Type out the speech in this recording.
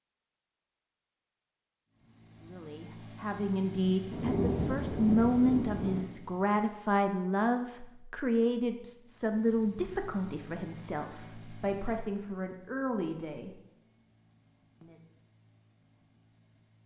Lily, having indeed at the first moment of his gratified love created some little difficulty for himself by pressing for an early day,